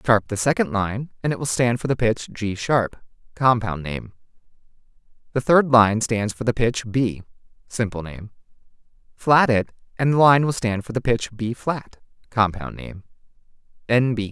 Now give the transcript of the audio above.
Sharp the second line, and it will stand for the pitch G sharp, compound name. The third line stands for the pitch B, simple name. Flat it, and the line will stand for the pitch B flat, compound name. NB.